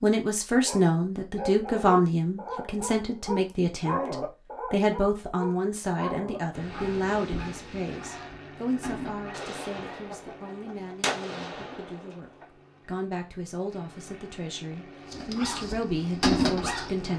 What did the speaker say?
When it was first known that the Duke of Omnium had consented to make the attempt, they had both on one side and the other been loud in his praise, going so far as to say that he was the only man in England who could do the work. Gone back to his old office at the Treasury, and Mr. Roby had been forced to contend